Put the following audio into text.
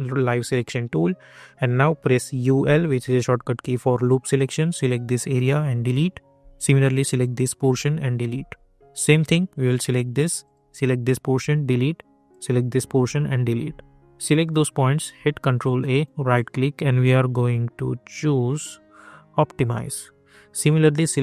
live selection tool, and now press UL, which is a shortcut key for loop selection. Select this area and delete. Similarly, select this portion and delete. Same thing, we will select this portion, delete, select this portion and delete. Select those points, hit Ctrl A, right click, and we are going to choose optimize. Similarly,